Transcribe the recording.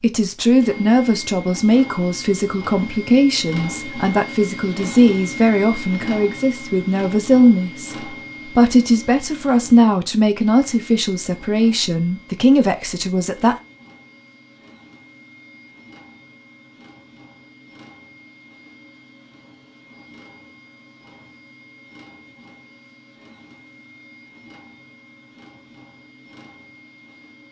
It is true that nervous troubles may cause physical complications, and that physical disease very often coexists with nervous illness. But it is better for us now to make an artificial separation. The King of Exeter was at that